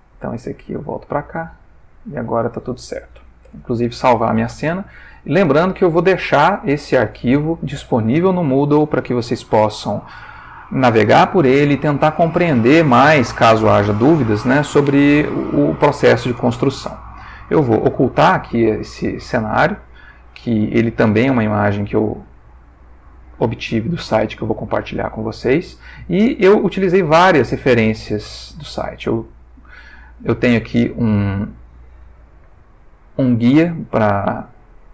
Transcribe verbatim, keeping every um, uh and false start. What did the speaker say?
Então esse aqui eu volto para cá e agora está tudo certo. Inclusive salvar a minha cena. E lembrando que eu vou deixar esse arquivo disponível no Moodle para que vocês possam navegar por ele e tentar compreender mais, caso haja dúvidas, né, sobre o processo de construção. Eu vou ocultar aqui esse cenário, que ele também é uma imagem que eu obtive do site que eu vou compartilhar com vocês, e eu utilizei várias referências do site. Eu, eu tenho aqui um, um guia para